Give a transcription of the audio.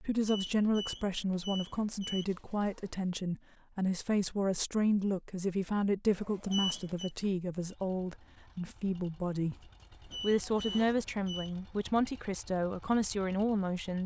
Kutuzov's general expression was one of concentrated, quiet attention, and his face wore a strained look as if he found it difficult to master the fatigue of his old and feeble body. With a sort of nervous trembling, which Monte Cristo, a connoisseur in all emotions,